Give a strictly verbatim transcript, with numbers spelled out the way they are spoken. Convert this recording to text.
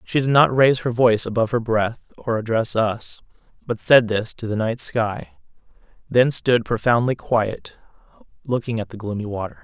She did not raise her voice above her breath or address us, but said this to the night sky, then stood profoundly quiet, looking at the gloomy water.